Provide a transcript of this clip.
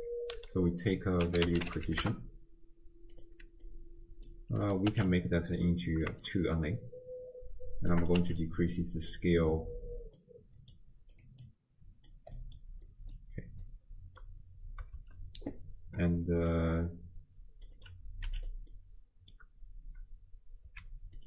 So we take a value precision. We can make that into 2 only. And I'm going to decrease its scale. Okay. And